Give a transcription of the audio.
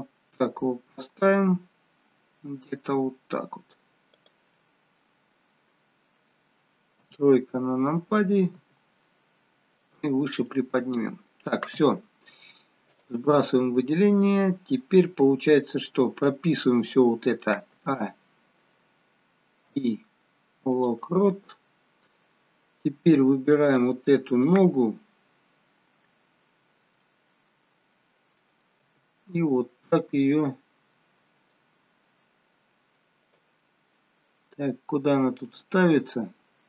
так его поставим. Где-то вот так вот. Тройка на нампаде. И выше приподнимем. Так, все. Сбрасываем выделение. Теперь получается, что прописываем все вот это. И локрот. Теперь выбираем вот эту ногу. И вот так ее. Так, куда она тут ставится?